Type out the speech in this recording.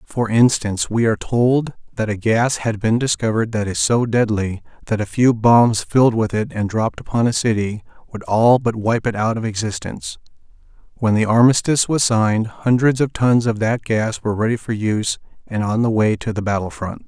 For instance, we are told that a gas had been discovered that is so deadly that a few bombs filled with it and dropped upon a city would all but wipe it out of existence. When the armistice was signed, hundreds of tons of that gas were ready for use and on the way to the battlefront.